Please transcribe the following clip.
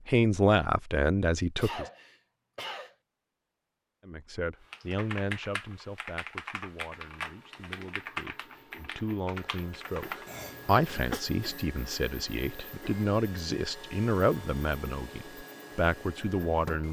Haynes laughed, and as he took his... Emick said, the young man shoved himself backward through the water and reached the middle of the creek in 2 long, clean strokes. I fancy, Stephen said as he ate, it did not exist in or out of the Mabinogi. Backward through the water and